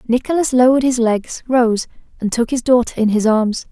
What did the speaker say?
Nicholas lowered his legs, rose, and took his daughter in his arms.